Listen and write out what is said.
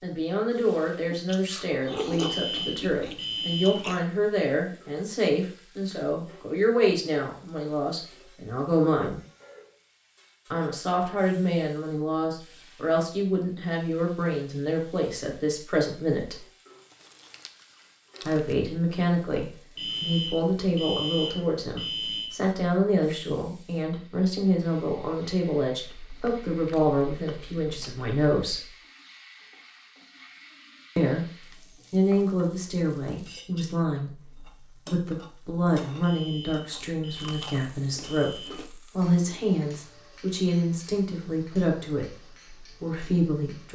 and beyond the door there's another stair that leads up to the turret, and you'll find her there, and safe. And so go your ways now, Moneylaws, and I'll go mine. I'm a soft-hearted man, Moneylaws, or else you wouldn't have your brains in their place at this present minute." I obeyed him mechanically, and he pulled the table a little towards him, sat down on the other stool, and, resting his elbow on the table edge, poked the revolver within a few inches of my nose. There, in an angle of the stairway, he was lying, with the blood running in dark streams from the gap in his throat, while his hands, which he had instinctively put up to it, were feebly